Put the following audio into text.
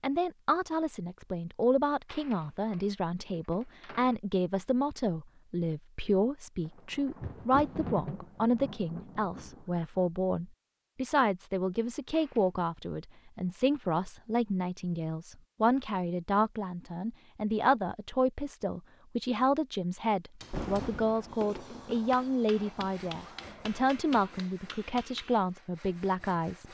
And then Aunt Allison explained all about King Arthur and his round table and gave us the motto, live pure, speak truth, right the wrong, honour the king, else wherefore born. Besides, they will give us a cakewalk afterward and sing for us like nightingales. One carried a dark lantern and the other a toy pistol, which he held at Jim's head, what the girls called a young ladyfied air, and turned to Malcolm with a coquettish glance of her big black eyes.